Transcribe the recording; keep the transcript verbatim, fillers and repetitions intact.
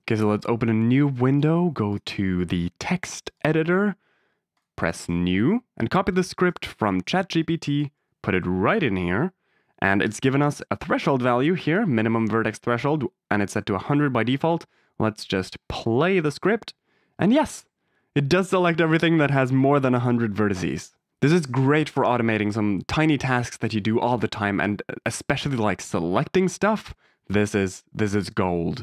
Okay, so let's open a new window, go to the text editor, press new, and copy the script from ChatGPT, put it right in here, and it's given us a threshold value here, minimum vertex threshold, and it's set to one hundred by default. Let's just play the script, and yes, it does select everything that has more than one hundred vertices. This is great for automating some tiny tasks that you do all the time, and especially like selecting stuff. This is, this is gold.